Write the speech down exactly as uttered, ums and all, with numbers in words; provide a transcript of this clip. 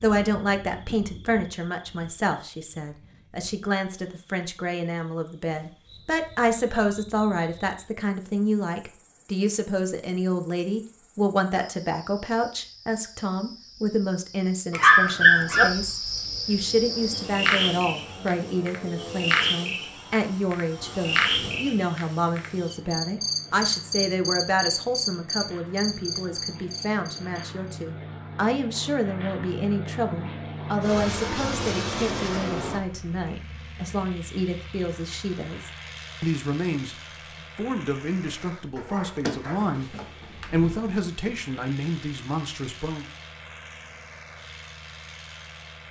though I don't like that painted furniture much myself," she said, as she glanced at the French gray enamel of the bed. "But I suppose it's all right if that's the kind of thing you like." "Do you suppose that any old lady will want that tobacco pouch?" asked Tom, with the most innocent expression on his face. "You shouldn't use tobacco at all," cried Edith in a plaintive tone, "at your age, Philip. You know how mamma feels about it." "I should say they were about as wholesome a couple of young people as could be found to match your two." "I am sure there won't be any trouble, although I suppose that it can't be laid aside to-night, as long as Edith feels as she does." These remains, formed of indestructible phosphates of lime, and without hesitation I named these monstrous bones.